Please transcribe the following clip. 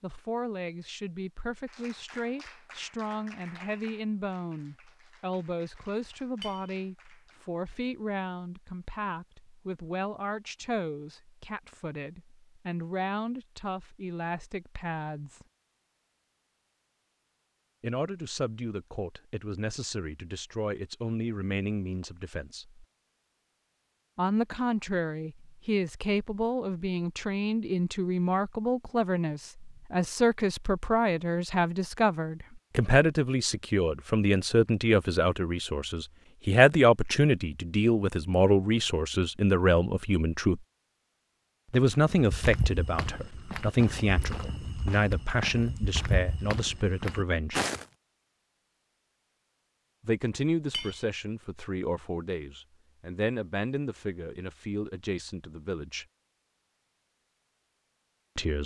The forelegs should be perfectly straight, strong, and heavy in bone. Elbows close to the body, 4 feet round, compact, with well-arched toes, cat-footed, and round, tough, elastic pads. In order to subdue the colt, it was necessary to destroy its only remaining means of defense. On the contrary, he is capable of being trained into remarkable cleverness, as circus proprietors have discovered. Competitively secured from the uncertainty of his outer resources, he had the opportunity to deal with his moral resources in the realm of human truth. There was nothing affected about her, nothing theatrical, neither passion, despair, nor the spirit of revenge. They continued this procession for 3 or 4 days, and then abandoned the figure in a field adjacent to the village. Tears.